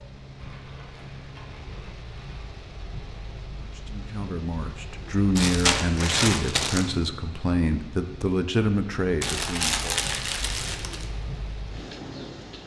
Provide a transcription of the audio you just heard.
Encounter marched, drew near, and receded. Princes complained that the legitimate trade between